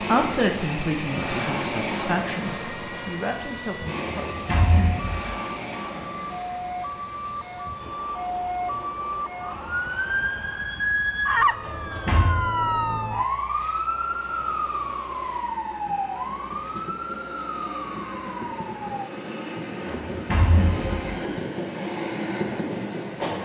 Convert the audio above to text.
After completing it to his satisfaction, he wrapped himself in his cloak.